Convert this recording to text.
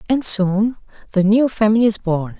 And soon, the new family is born.